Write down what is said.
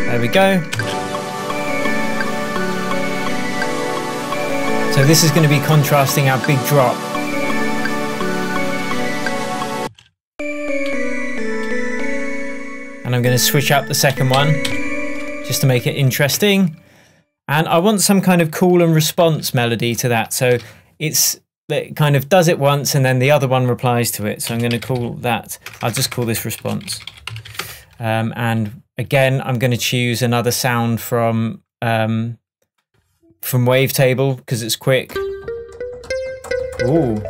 There we go. So this is going to be contrasting our big drop. And I'm going to switch up the second one just to make it interesting. And I want some kind of call and response melody to that. So it kind of does it once and then the other one replies to it. So I'm going to call that, I'll just call this response. And again, I'm going to choose another sound from Wavetable because it's quick. Ooh.